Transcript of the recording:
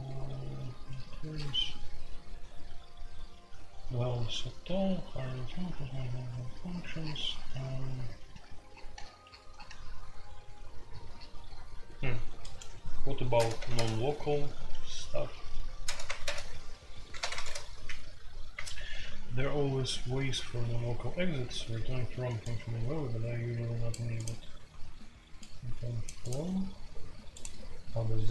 Well settled, functions. What about non-local stuff? There are always ways for non-local exits. Return from functioning well, but they're usually not needed. Return from. How does